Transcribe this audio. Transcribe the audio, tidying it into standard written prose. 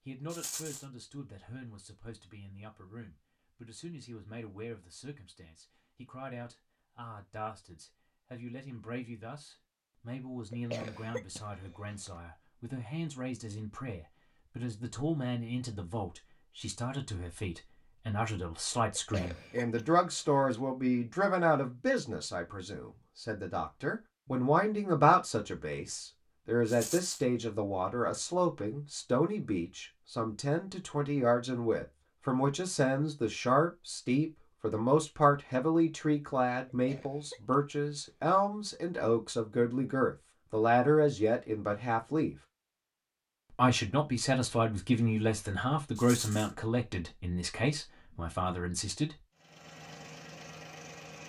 He had not at first understood that Herne was supposed to be in the upper room, but as soon as he was made aware of the circumstance, he cried out, "Ah, dastards, have you let him brave you thus?" Mabel was kneeling on the ground beside her grandsire, with her hands raised as in prayer, but as the tall man entered the vault, she started to her feet and uttered a slight scream. "And the drugstores will be driven out of business, I presume," said the doctor. "When winding about such a base, there is at this stage of the water a sloping, stony beach, some 10 to 20 yards in width, from which ascends the sharp, steep, for the most part heavily tree-clad maples, birches, elms, and oaks of goodly girth, the latter as yet in but half leaf. I should not be satisfied with giving you less than half the gross amount collected in this case," my father insisted.